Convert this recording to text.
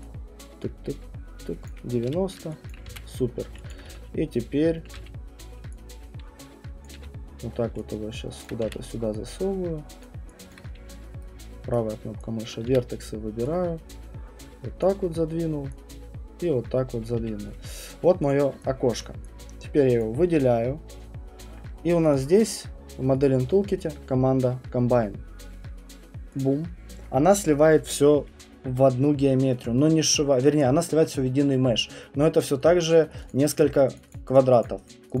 Тык-тык-тык. 90. Супер. И теперь вот так вот его сейчас куда-то сюда засовываю. Правая кнопка мыши. Вертексы выбираю. Вот так вот задвинул. И вот так вот задвинул. Вот мое окошко. Теперь я его выделяю. И у нас здесь в Modeling Toolkit команда Combine. Бум. Она сливает все в одну геометрию, но не сшивает. Вернее, она сливает все в единый меш. Но это все также несколько квадратов.